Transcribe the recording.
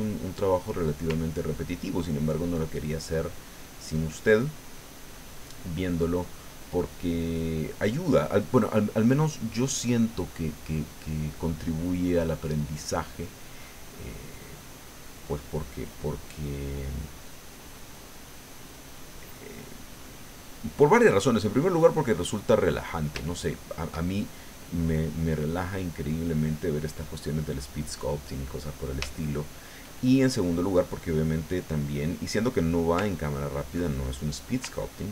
un trabajo relativamente repetitivo. Sin embargo, no lo quería hacer sin usted viéndolo, porque ayuda, al menos yo siento que contribuye al aprendizaje, pues porque por varias razones. En primer lugar, porque resulta relajante, no sé, a mí me relaja increíblemente ver estas cuestiones del speed sculpting y cosas por el estilo. Y en segundo lugar, porque obviamente también, y siendo que no va en cámara rápida, no es un speed sculpting,